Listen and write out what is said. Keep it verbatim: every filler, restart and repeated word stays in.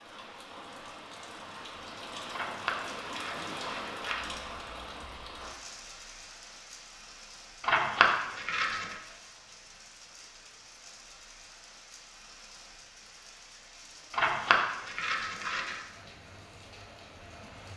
(no speech)